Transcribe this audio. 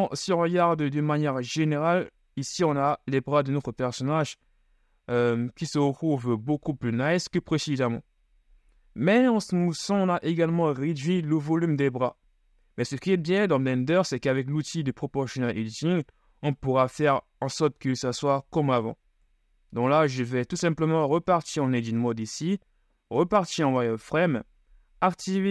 Si on regarde de manière générale, ici on a les bras de notre personnage qui se retrouvent beaucoup plus nice que précédemment. Mais en smoothant, on a également réduit le volume des bras. Mais ce qui est bien dans Blender, c'est qu'avec l'outil de Proportional Editing, on pourra faire en sorte que ça soit comme avant. Donc là, je vais tout simplement repartir en Edit Mode ici, repartir en Wireframe, activer